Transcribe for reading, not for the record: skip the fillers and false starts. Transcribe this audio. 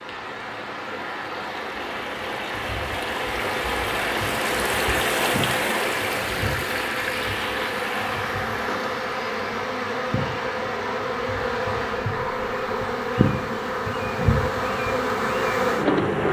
(no speech)